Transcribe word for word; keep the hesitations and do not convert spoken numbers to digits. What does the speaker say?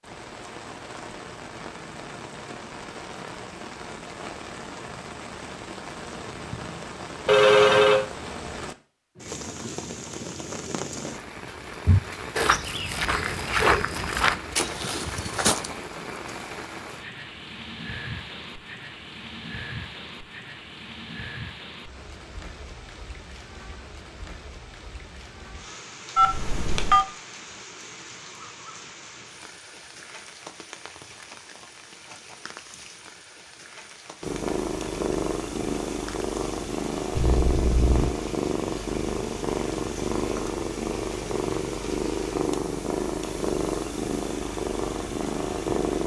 (no speech)